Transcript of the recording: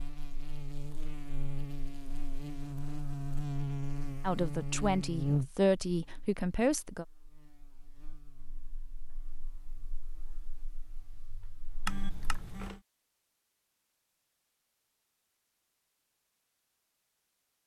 Out of the 20 or 30 who composed the gospel,